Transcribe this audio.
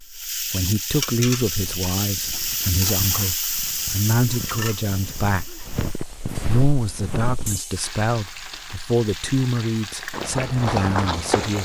when he took leave of his wives and his uncle and mounted Kurajan's back. Nor was the darkness dispelled before the two Marids set him down in the city of